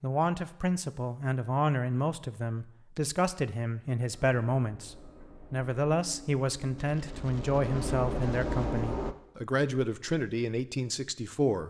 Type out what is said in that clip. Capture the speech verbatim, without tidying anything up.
The want of principle and of honor in most of them disgusted him in his better moments. Nevertheless, he was content to enjoy himself in their company. A graduate of Trinity in eighteen sixty-four,